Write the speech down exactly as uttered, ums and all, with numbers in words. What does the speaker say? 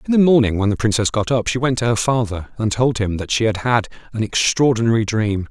In the morning, when the princess got up, she went to her father and told him that she had had an extraordinary dream.